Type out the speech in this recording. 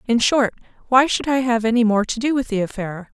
In short, why should I have any more to do with the affair?